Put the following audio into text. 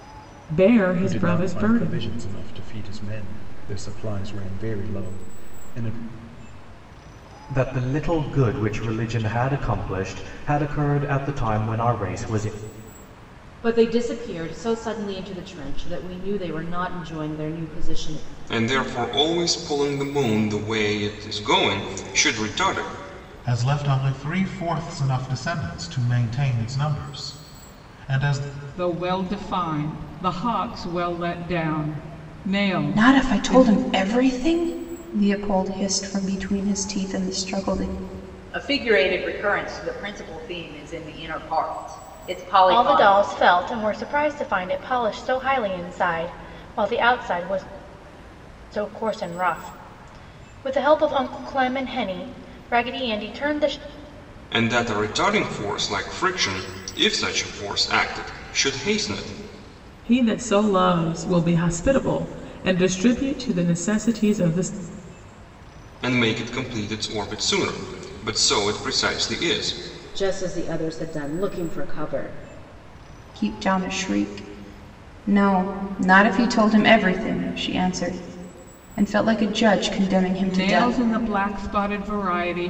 Bear, his brother's burden. Provisions enough to feed his men. Their supplies ran very low, and that the little good which religion had accomplished had occurred at the time when our race was in. But they disappeared so suddenly into the trench that we knew they were not enjoying their new position. And therefore always pulling the moon the way it is going should retard it. Has left only 3/4 enough descendants to maintain its numbers. And as the well-defined, the hawks well let down, nailed. Not if I told him everything? Leopold hissed from between his teeth in the struggle. A figurated recurrence to the principal theme is in the inner part. It's polyphonic. All the dolls felt and were surprised to find it polished so highly inside, while the outside was so coarse and rough. With the help of Uncle Clem and Henny, Raggedy Andy turned the and that a retarding force like friction, if such a force acted, should hasten it. He that so loves will be hospitable, and distribute to the necessities of the and make it complete its orbit sooner. But so it precisely is. Just as the others had done, looking for cover. Keep down a shriek. No, not if you told him everything, she answered, and felt like a judge condemning him to death. Nails in the black-spotted variety.